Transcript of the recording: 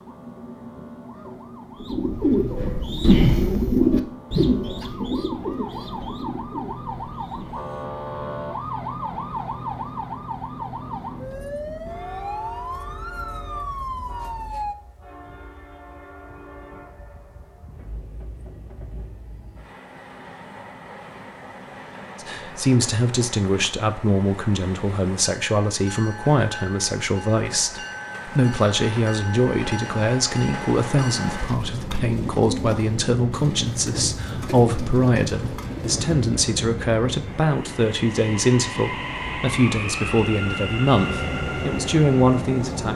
Seems to have distinguished abnormal congenital homosexuality from acquired homosexual vice. No pleasure he has enjoyed, he declares, can equal 1,000th part of the pain caused by the internal consciousness of pariahdom, this tendency to recur at about 30 days interval, a few days before the end of every month. It was during one of these attacks